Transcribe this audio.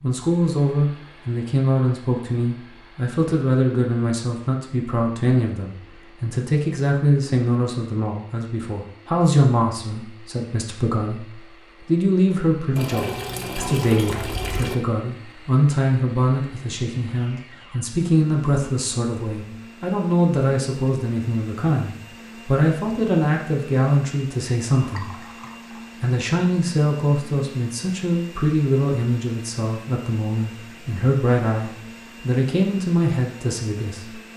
When school was over and they came out and spoke to me, I felt it rather good in myself not to be proud to any of them, and to take exactly the same notice of them all as before. "How's your ma, sir?" said Mr. Pagani. "Did you leave her pretty job?" "Mr. Daly," said Pagani, untying her bonnet with a shaking hand, and speaking in a breathless sort of way. "I don't know that I supposed anything of the kind, but I felt it an act of gallantry to say something." And the shining sailcloth made such a pretty little image of itself at the moment in her bright eye that it came into my head to say this.